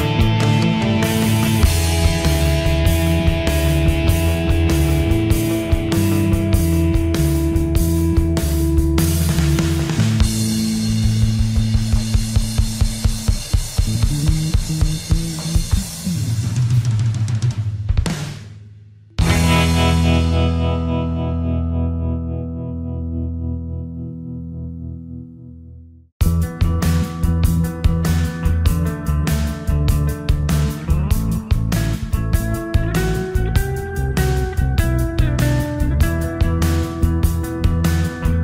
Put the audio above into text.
(no speech)